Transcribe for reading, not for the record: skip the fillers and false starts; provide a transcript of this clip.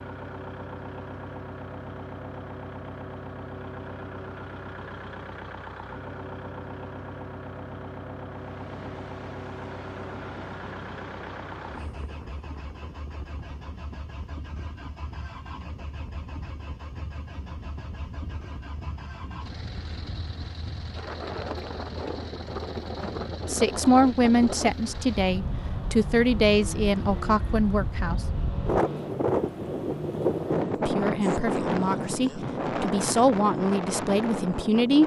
Six more women sentenced today to 30 days in Occoquan workhouse. Pure and perfect democracy to be so wantonly displayed with impunity